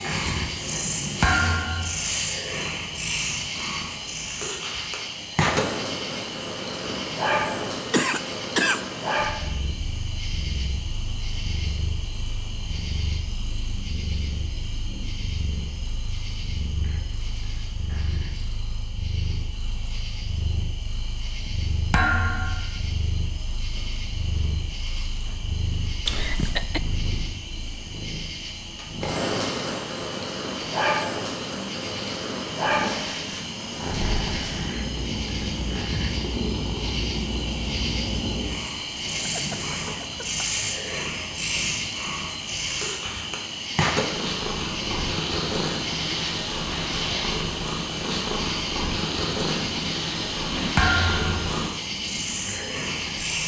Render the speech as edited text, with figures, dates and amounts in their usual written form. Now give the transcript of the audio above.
(no speech)